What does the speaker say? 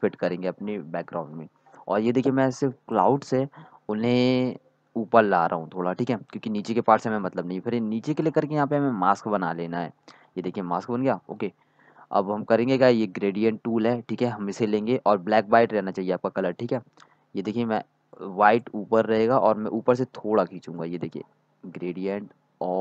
Fit करेंगे अपनी background में। और ये देखिए मैं सिर्फ क्लाउड से उन्हें ऊपर ला रहा हूँ थोड़ा, ठीक है, क्योंकि नीचे के पार्ट से हमें मतलब नहीं। फिर नीचे के लिए करके यहाँ पे हमें मास्क बना लेना है। ये देखिए मास्क बन गया। ओके, अब हम करेंगे क्या, ये ग्रेडियंट टूल है, ठीक है, हम इसे लेंगे और ब्लैक वाइट रहना चाहिए आपका कलर, ठीक है। ये देखिए मैं वाइट ऊपर रहेगा और मैं ऊपर से थोड़ा खींचूंगा। ये देखिए ग्रेडियंट